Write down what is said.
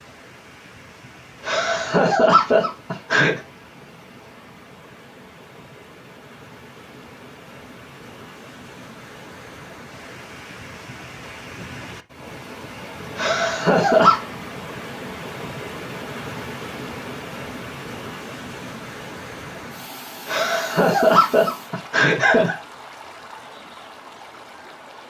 (no speech)